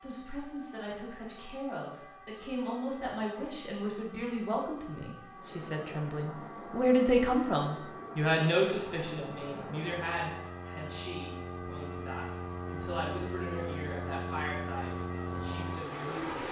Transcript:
Those presents that I took such care of, that came almost at my wish and were so dearly welcome to me," she said, trembling. "Where did they come from?" "You had no suspicion of me, neither had she, owing to that, until I whispered in her ear at that fireside, and she so moved.